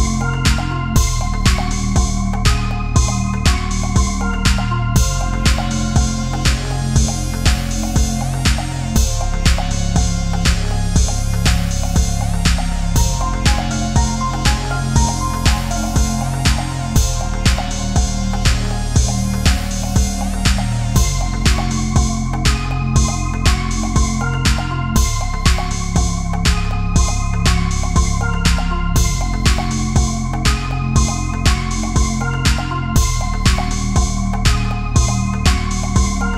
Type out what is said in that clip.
(no speech)